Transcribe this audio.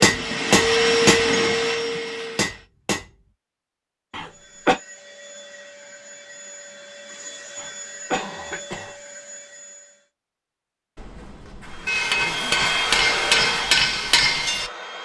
(no speech)